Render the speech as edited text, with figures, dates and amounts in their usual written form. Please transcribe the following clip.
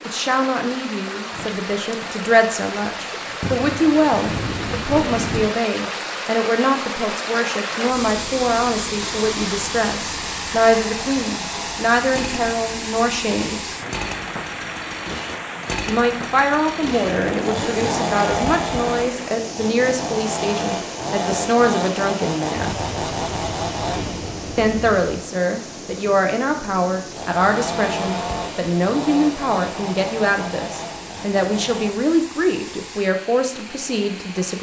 "It shall not need you," said the Bishop, "to dread so much, for wit you well the Pope must be obeyed, and it were not the Pope's worship nor my poor honesty for which you distress, neither the Queen, neither in peril nor shame." "You might fire off a mortar, and it would produce about as much noise at the nearest police station as the snores of a drunken man." "Stand thoroughly, sir, that you are in our power, at our discretion, that no human power can get you out of this, and that we shall be really grieved if we are forced to proceed to disagree."